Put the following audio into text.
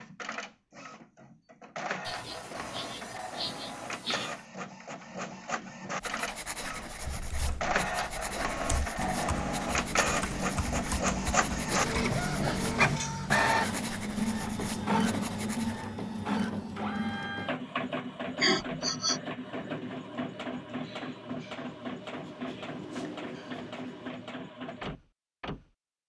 (no speech)